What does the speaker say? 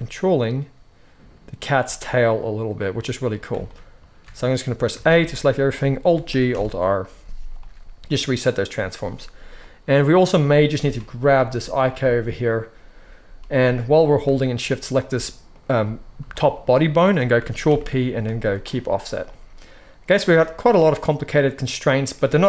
controlling the cat's tail a little bit, which is really cool. So I'm just going to press A to select everything, Alt-G, Alt-R. Just reset those transforms. And we also may just need to grab this IK over here. And while we're holding and Shift, select this top body bone and go Control-P and then go Keep Offset. Okay, so we got quite a lot of complicated constraints, but they're